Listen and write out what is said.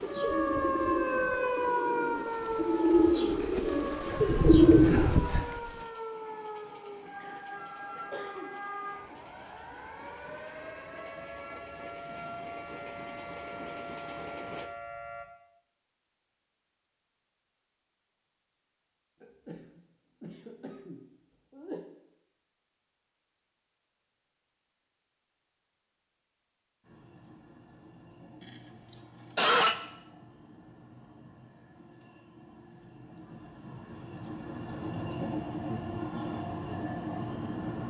(no speech)